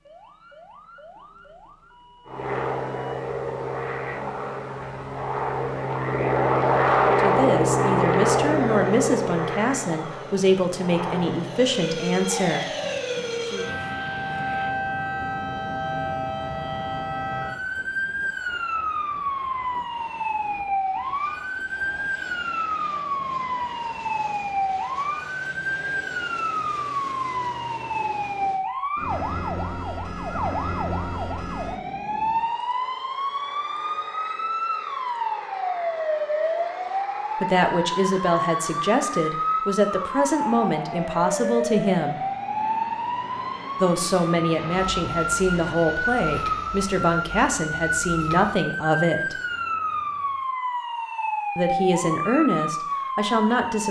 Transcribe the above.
To this, neither Mr. nor Mrs. Buncassin was able to make any efficient answer. But that which Isabel had suggested was at the present moment impossible to him. Though so many at Matching had seen the whole play, Mr. Buncassin had seen nothing of it. That he is in earnest, I shall not disappoint.